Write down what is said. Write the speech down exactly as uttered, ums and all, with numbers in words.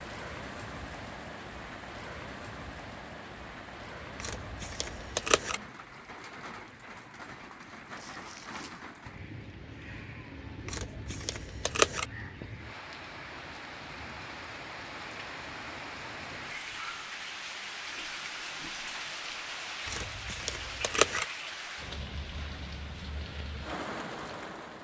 (no speech)